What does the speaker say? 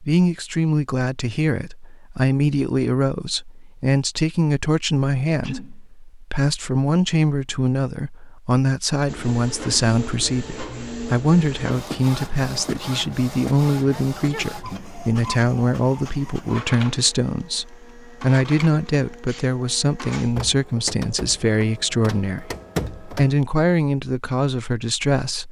Being extremely glad to hear it, I immediately arose, and taking a torch in my hand, passed from one chamber to another on that side from whence the sound proceeded. I wondered how it came to pass that he should be the only living creature in a town where all the people were turned to stones, and I did not doubt but there was something in the circumstances very extraordinary. And inquiring into the cause of her distress,